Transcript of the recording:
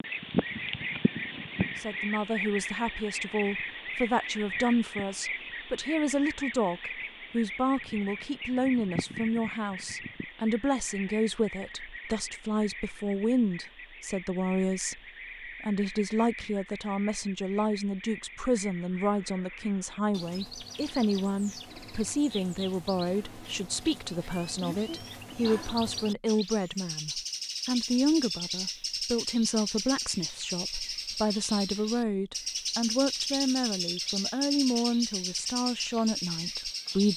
said the mother, who was the happiest of all, "for that you have done for us. But here is a little dog, whose barking will keep loneliness from your house, and a blessing goes with it." "Dust flies before wind," said the warriors, "and it is likelier that our messenger lies in the Duke's prison than rides on the King's highway. If anyone, perceiving they were borrowed, should speak to the person of it, he would pass for an ill-bred man." And the younger brother built himself a blacksmith's shop by the side of a road, and worked there merrily from early morn till the stars shone at night.